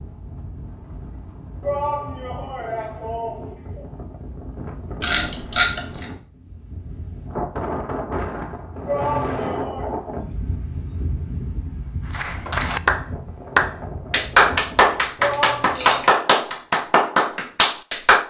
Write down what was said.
(no speech)